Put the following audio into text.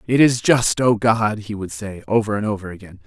"It is just, O God," he would say over and over again.